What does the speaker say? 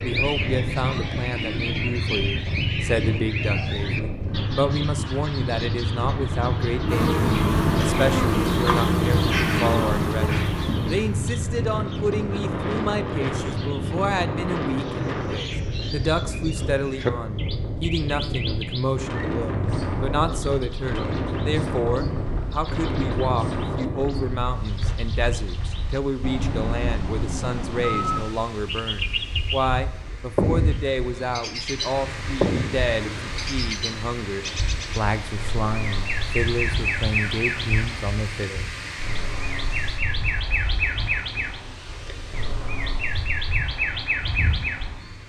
"We hope you have found a plan that may do for you," said the big duck gravely. "But we must warn you that it is not without great danger, especially if you are not careful to follow our directions." They insisted on putting me through my paces before I had been a week in the place. The ducks flew steadily on, heeding nothing of the commotion below, but not so the turtle. Therefore, how could we walk with you over mountains and deserts till we reached a land where the sun's rays no longer burned? Why, before the day was out, we should all three be dead of fatigue and hunger. Flags were flying, fiddlers were playing gay tunes on the fiddle.